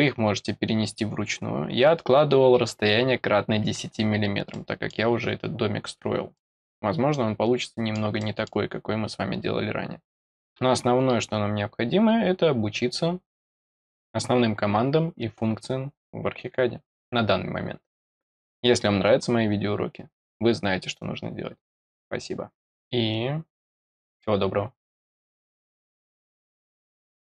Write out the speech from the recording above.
Вы их можете перенести вручную. Я откладывал расстояние кратное 10 мм, так как я уже этот домик строил. Возможно, он получится немного не такой, какой мы с вами делали ранее. Но основное, что нам необходимо, это обучиться основным командам и функциям в Архикаде на данный момент. Если вам нравятся мои видеоуроки, вы знаете, что нужно делать. Спасибо. И всего доброго.